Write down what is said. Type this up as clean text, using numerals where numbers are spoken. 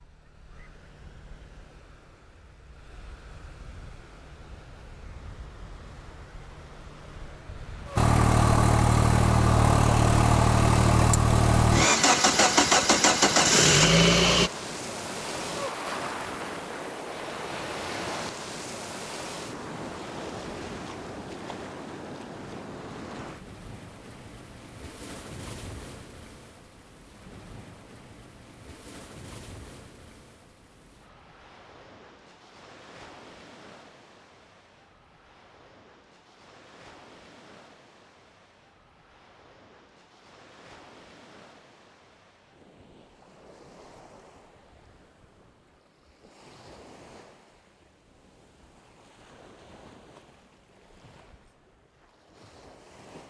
(no speech)